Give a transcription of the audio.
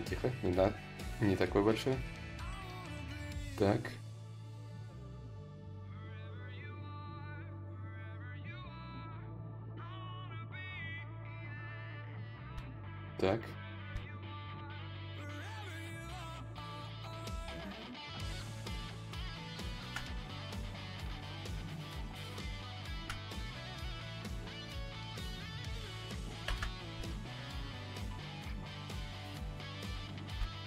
Тихо, не такой большой. Так. Так.